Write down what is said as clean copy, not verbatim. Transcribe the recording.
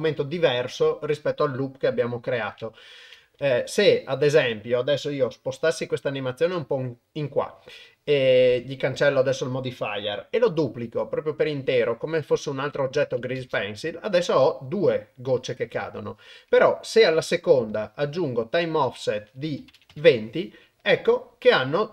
momento diverso rispetto al loop che abbiamo creato. Se ad esempio adesso io spostassi questa animazione un po' in qua e gli cancello adesso il modifier e lo duplico proprio per intero come fosse un altro oggetto Grease Pencil, adesso ho 2 gocce che cadono. Però se alla seconda aggiungo time offset di 20, ecco che hanno